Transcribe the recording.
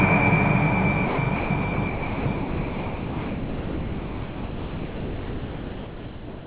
(no speech)